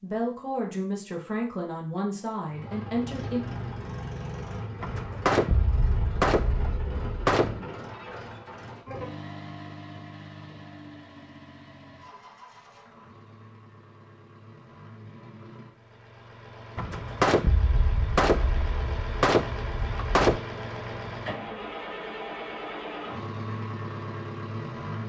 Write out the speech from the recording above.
Belcour drew Mr. Franklin on one side and entered in.